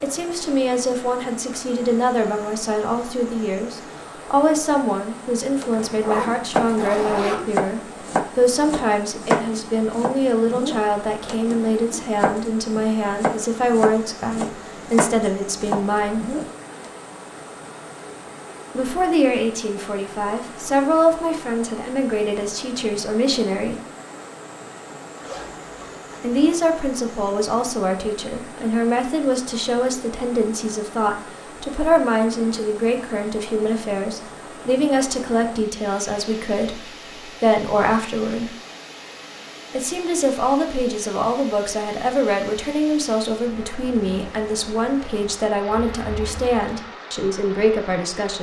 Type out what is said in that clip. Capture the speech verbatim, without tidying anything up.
It seems to me as if one had succeeded another by my side all through the years, always someone whose influence made my heart stronger and my way clearer, though sometimes it has been only a little child that came and laid its hand into my hand as if I were its guide, instead of its being mine. Before the year eighteen forty-five, several of my friends had emigrated as teachers or missionaries. And these, our principal, was also our teacher, and her method was to show us the tendencies of thought, to put our minds into the great current of human affairs, leaving us to collect details as we could, then or afterward. It seemed as if all the pages of all the books I had ever read were turning themselves over between me and this one page that I wanted to understand, and break up our discussion.